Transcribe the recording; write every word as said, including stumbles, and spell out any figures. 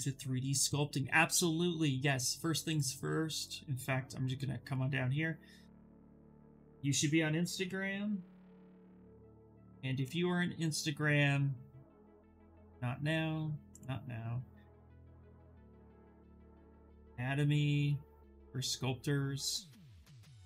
to three D sculpting. Absolutely, yes. First things first. In fact, I'm just gonna come on down here. You should be on Instagram. And if you are on Instagram, not now, not now. Anatomy for sculptors.